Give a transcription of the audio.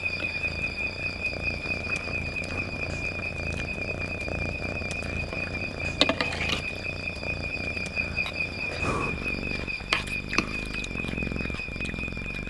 (no speech)